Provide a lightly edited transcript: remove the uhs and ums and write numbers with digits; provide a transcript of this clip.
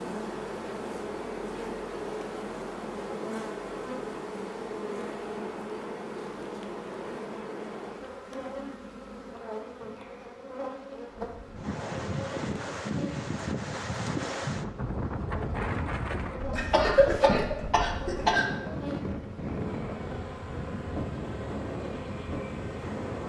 (no speech)